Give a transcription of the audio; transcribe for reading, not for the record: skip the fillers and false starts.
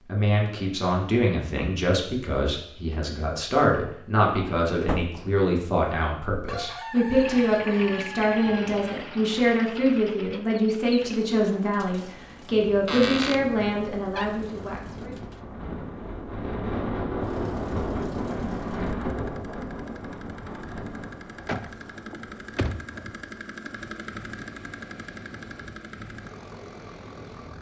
A man keeps on doing a thing just because he has got started, not because of any clearly thought out purpose. We picked you up when you were starving in the desert. We shared our food with you, led you safe to the chosen valley, gave you a goodly share of land, and allowed you to wax rich.